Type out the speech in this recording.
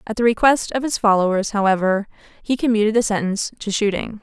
At the request of his followers, however, he commuted the sentence to shooting.